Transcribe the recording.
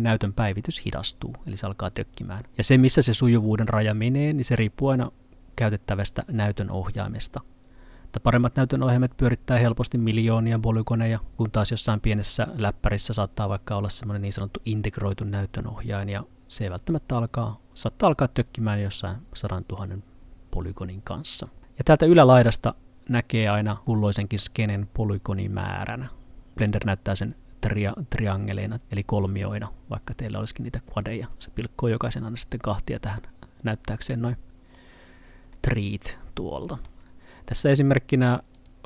näytön päivitys hidastuu, eli se alkaa tökkimään. Ja se, missä se sujuvuuden raja menee, niin se riippuu aina käytettävästä näytön ohjaimesta. Paremmat näytön ohjaimet pyörittää helposti miljoonia polygoneja, kun taas jossain pienessä läppärissä saattaa vaikka olla semmoinen niin sanottu integroitu näytön ohjain, ja se välttämättä saattaa alkaa tökkimään jossain 100 000 polygonin kanssa. Ja täältä ylälaidasta näkee aina kulloisenkin skenen polygonimäärän. Blender näyttää sen triangeleina, eli kolmioina, vaikka teillä olisikin niitä quadeja. Se pilkkoo jokaisen aina sitten kahtia tähän näyttääkseen noin treat tuolta. Tässä esimerkkinä